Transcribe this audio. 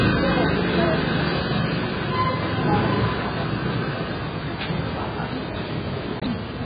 (no speech)